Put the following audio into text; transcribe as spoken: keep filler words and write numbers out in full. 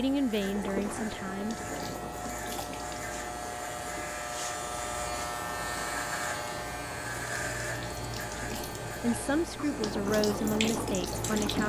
in vain during some time. And some scruples arose among the state on account